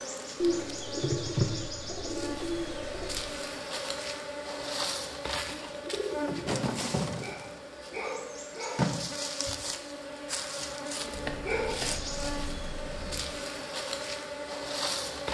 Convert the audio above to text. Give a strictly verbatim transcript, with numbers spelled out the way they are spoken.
(no speech)